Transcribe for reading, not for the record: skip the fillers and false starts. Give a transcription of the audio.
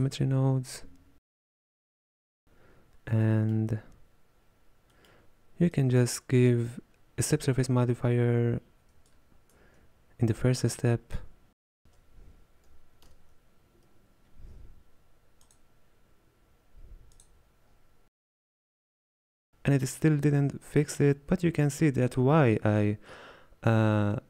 geometry nodes, and you can just give a step surface modifier in the first step, and it still didn't fix it, but you can see that why I